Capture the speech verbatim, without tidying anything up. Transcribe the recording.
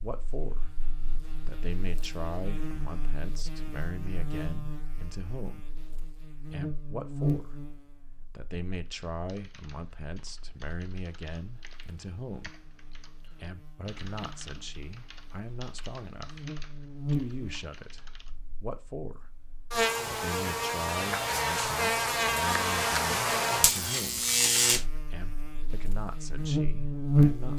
What for? That they may try a month hence to marry me again, and to whom? And what for? That they may try a month hence to marry me again, and to whom? And but I cannot, said she. I am not strong enough. Do you shut it. What for? That they may try a month hence to marry me again, and to whom? And I cannot, said she. I am not